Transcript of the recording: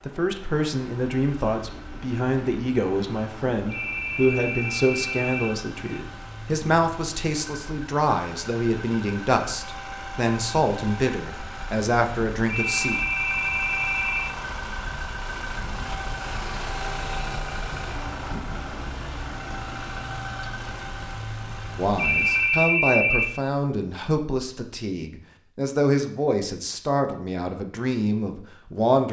The first person in the dream thoughts behind the ego was my friend, who had been so scandalously treated. His mouth was tastelessly dry, as though he had been eating dust, then salt and bitter, as after a drink of sea. Wise, come by a profound and hopeless fatigue, as though his voice had startled me out of a dream of wandering